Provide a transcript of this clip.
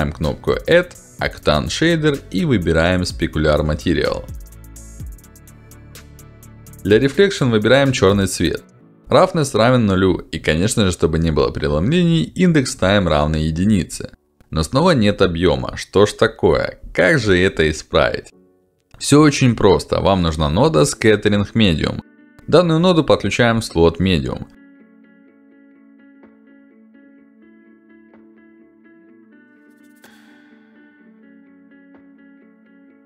кнопку Add, Octane Shader и выбираем Specular Material. Для Reflection выбираем черный цвет. Roughness равен 0. И конечно же, чтобы не было преломлений, индекс ставим равный 1. Но снова нет объема. Что ж такое? Как же это исправить? Все очень просто. Вам нужна нода Scattering Medium. Данную ноду подключаем в слот Medium.